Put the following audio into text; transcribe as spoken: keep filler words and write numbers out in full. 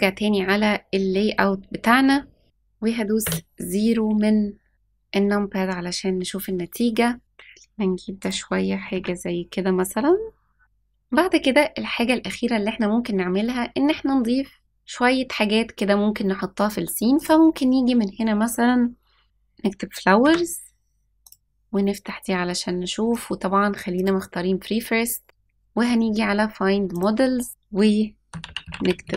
ارجع تاني على اللاي اوت بتاعنا وهدوس زيرو من النمباد علشان نشوف النتيجة. هنجيب ده شوية حاجة زي كده مثلا. بعد كده الحاجة الأخيرة اللي احنا ممكن نعملها ان احنا نضيف شوية حاجات كده ممكن نحطها في السين. فممكن نيجي من هنا مثلا نكتب flowers ونفتح دي علشان نشوف، وطبعا خلينا مختارين free first، وهنيجي على find models ونكتب